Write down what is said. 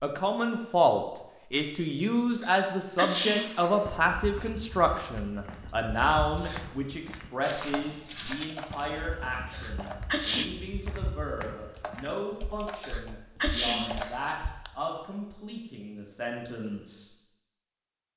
A common fault is to use as the subject of a passive construction a noun which expresses the entire action, leaving to the verb no function beyond that of completing the sentence.